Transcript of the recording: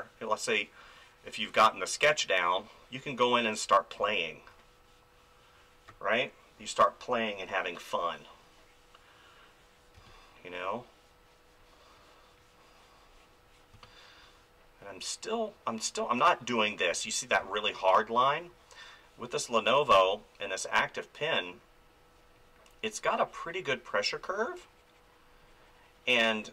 And let's say if you've gotten the sketch down, you can go in and start playing, right? You start playing and having fun, you know. And I'm not doing this. You see that really hard line? With this Lenovo and this active pen, it's got a pretty good pressure curve, and